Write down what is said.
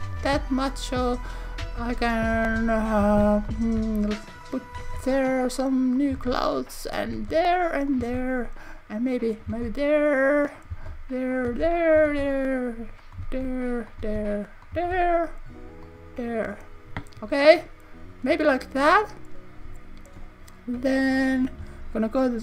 that much, so I can put there some new clouds, and there, and maybe there, there. Okay, maybe like that. Then I'm gonna go to